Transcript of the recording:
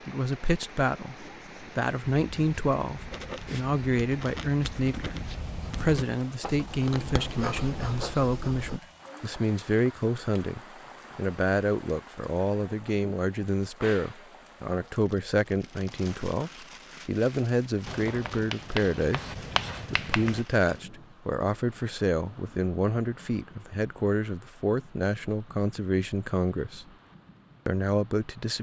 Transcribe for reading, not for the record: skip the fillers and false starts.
It was a pitched battle, that of 1912, inaugurated by Ernest Napier, president of the State Game and Fish Commission, and his fellow commissioner. This means very close hunting and a bad outlook for all other game larger than the sparrow. On October 2nd, 1912, 11 heads of greater bird of paradise, with plumes attached, were offered for sale within 100 feet of the headquarters of the 4th National Conservation Congress. They are now about to disappear